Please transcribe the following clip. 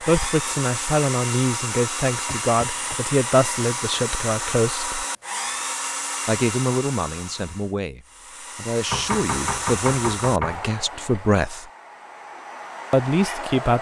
Both Fritz and I fell on our knees and gave thanks to God that he had thus led the ship to our coast. I gave him a little money and sent him away, and I assure you that when he was gone I gasped for breath. At least keep out